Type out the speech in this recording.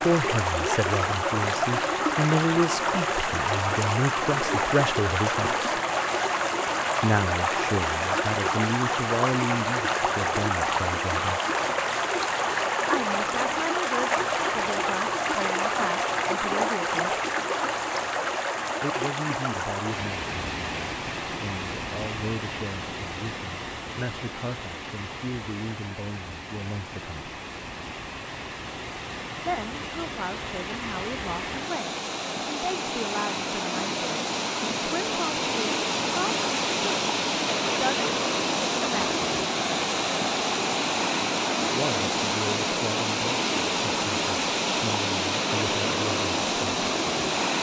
"For him," said Robin furiously, "I never will speak to him again, nor cross the threshold of his house." "Now, surely, that is the meanest of all mean deeds to have done," cried Robin. "I must ask my neighbors," said Willcox, playing on his hat, and putting his earpiece. It was indeed a body of men came to meet them, and, although the Sheriff was with them, Master Carfax and a few of the Lincoln bailies were amongst the company. Then Willcox told them how he had lost his way, and begged to be allowed to say mindfully, "'Twere possibly not unfitting to have done it if the man pleased." "Was he the old Quabbin Dawson?" said Carfax, smiling a little, but without yielding his point.